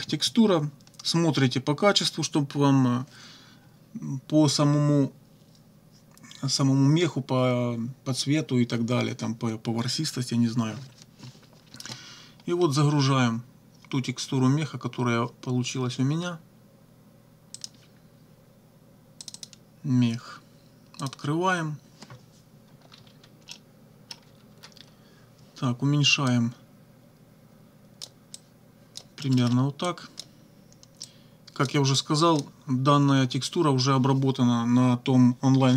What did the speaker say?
текстура. Смотрите по качеству, чтобы вам по самому меху, по цвету и так далее, там по ворсистости, я не знаю. И вот загружаем ту текстуру меха, которая получилась у меня. Мех. Открываем. Так, уменьшаем примерно вот так. Как я уже сказал, данная текстура уже обработана на том онлайн